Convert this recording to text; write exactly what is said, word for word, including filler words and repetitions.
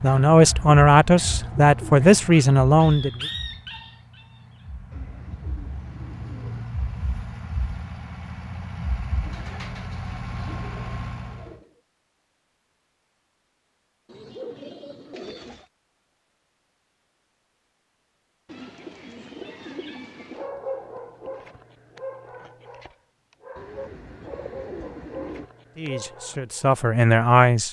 Thou knowest, Honoratus, that for this reason alone did we... These should suffer in their eyes.